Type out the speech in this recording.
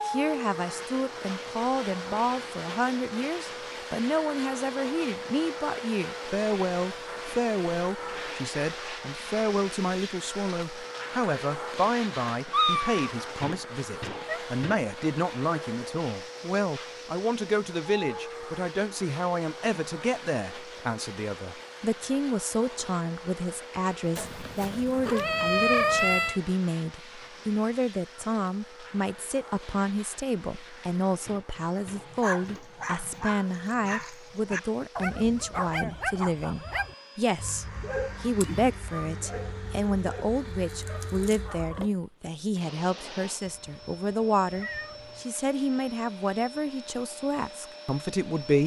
Here have I stood and called and bawled for 100 years, but no one has ever heeded me but you. Farewell, farewell, she said, and farewell to my little swallow. However, by and by, he paid his promised visit, and Maya did not like him at all. Well, I want to go to the village, but I don't see how I am ever to get there, answered the other. The king was so charmed with his address that he ordered a little chair to be made, in order that Tom might sit upon his table, and also a palace of gold, a span high, with a door an inch wide to live in. Yes, he would beg for it, and when the old witch who lived there knew that he had helped her sister over the water, she said he might have whatever he chose to ask. Comfort it would be,